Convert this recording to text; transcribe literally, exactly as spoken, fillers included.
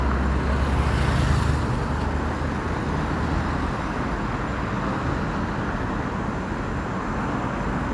(no speech)